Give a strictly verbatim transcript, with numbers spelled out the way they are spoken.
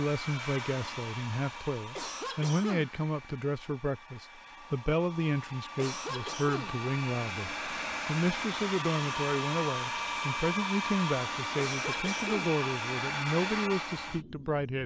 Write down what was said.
lessons by gaslighting, half toilets, and when they had come up to dress for breakfast, the bell of the entrance gate was heard to ring loudly. The mistress of the dormitory went away, and presently came back to say that the principal's orders were that nobody was to speak to Bridehead